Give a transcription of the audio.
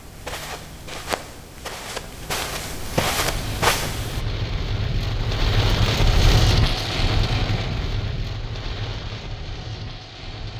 (no speech)